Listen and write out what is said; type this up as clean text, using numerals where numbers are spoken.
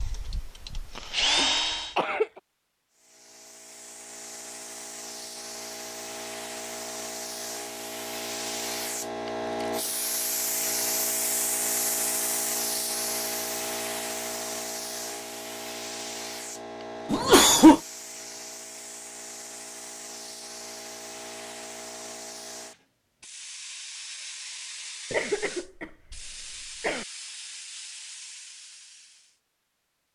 (no speech)